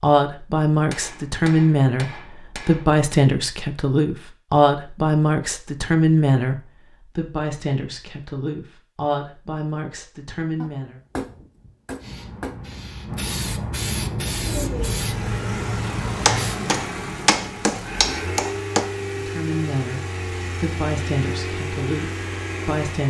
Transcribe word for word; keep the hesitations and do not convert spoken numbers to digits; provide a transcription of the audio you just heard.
awed by Mark's determined manner. The bystanders kept aloof. Awed by Mark's determined manner. The bystanders kept aloof. Awed by Mark's determined manner. Determined manner. The bystanders kept aloof. Bystanders.